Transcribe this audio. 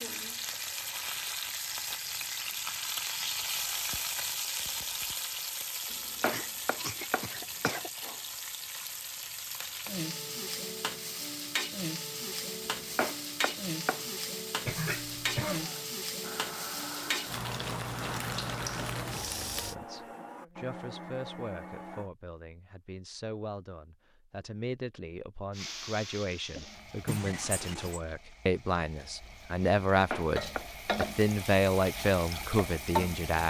Joffre's first work at fort building had been so well done that immediately upon graduation the government set him to work. Blindness, and ever afterward a thin veil-like film covered the injured eye.